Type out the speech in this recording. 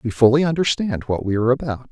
We fully understand what we are about.